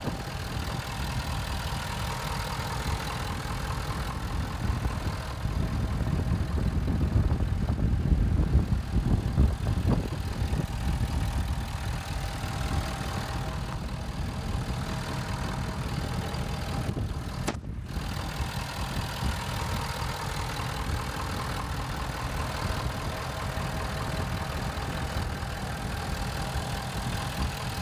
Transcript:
(no speech)